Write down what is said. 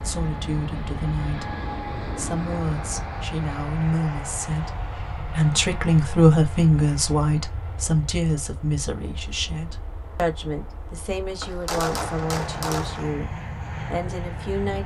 solitude into the night. Some words she now in murmurs said, and trickling through her fingers white, some tears of misery she shed. Judgment, the same as you would want someone to use you, and in a few nights